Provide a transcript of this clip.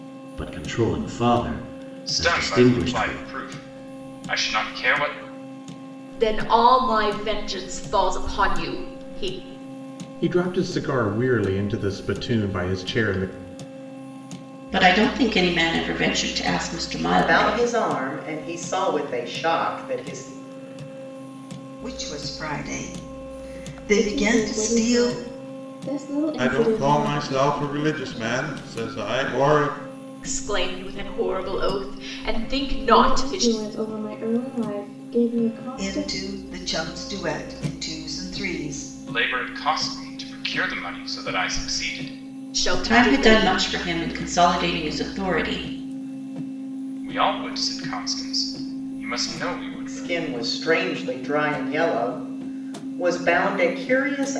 but controlling Father is indistinguishable. Proof. I should not care what... Then all my vengeance falls upon you. He dropped his cigar wearily into the spittoon by his chair in the... But I don't think any man ever ventured to ask Mr. Mildray about his arm, and he saw with a shock that his... Which was Friday. They began to steal... I don't call myself a religious man, says I, or... Exclaimed with an horrible oath, and think not it should... over my early life gave me a constant... Into the chums duet in 2s and 3s. Labor it cost me to procure the money so that I succeeded. Time had done much for him in consolidating his authority. We all would, said Constance. You must know we would. Skin was strangely dry and yellow, was bound a curious